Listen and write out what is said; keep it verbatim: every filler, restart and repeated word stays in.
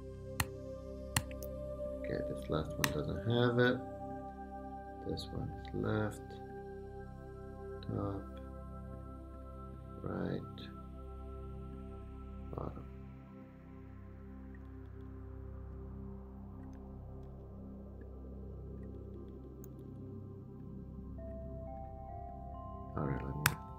Okay, this last one doesn't have it. This one is left, top, right, bottom. All right, let me